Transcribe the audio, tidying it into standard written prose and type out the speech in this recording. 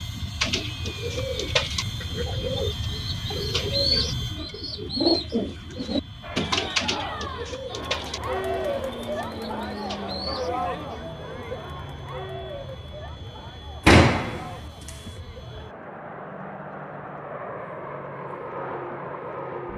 (no speech)